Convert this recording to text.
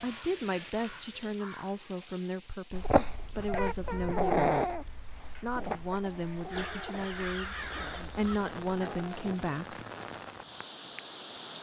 I did my best to turn them also from their purpose, but it was of no use. Not one of them would listen to my words, and not one of them came back.